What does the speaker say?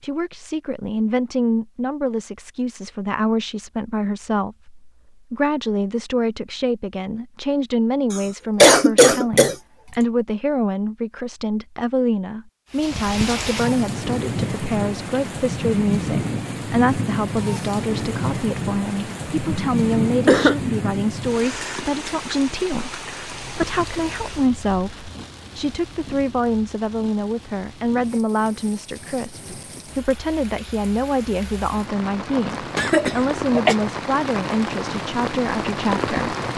She worked secretly, inventing numberless excuses for the hours she spent by herself. Gradually, the story took shape again, changed in many ways from its first telling, and with the heroine rechristened Evelina. Meantime, Dr. Burnham had started to prepare his great history of music, and asked the help of his daughters to copy it for him. People tell me young ladies shouldn't be writing stories, that it's not genteel. But how can I help myself? She took the 3 volumes of Evelina with her, and read them aloud to Mr. Crisp, who pretended that he had no idea who the author might be, and listened with the most flattering interest to chapter after chapter.